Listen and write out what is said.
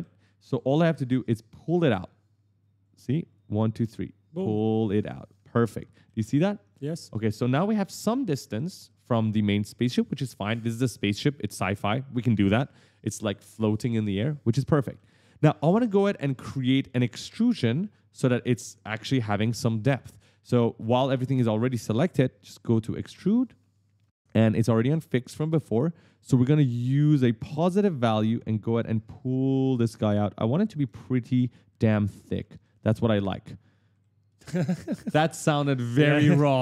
So all I have to do is pull it out. See? 1, 2, 3. Boom. Pull it out. Perfect. Do you see that? Yes. Okay, so now we have some distance from the main spaceship, which is fine. This is a spaceship. It's sci-fi. We can do that. It's like floating in the air, which is perfect. Now, I want to go ahead and create an extrusion so that it's actually having some depth. So while everything is already selected, just go to extrude. And it's already on fixed from before. So we're going to use a positive value and go ahead and pull this guy out. I want it to be pretty damn thick. That's what I like. That sounded very wrong.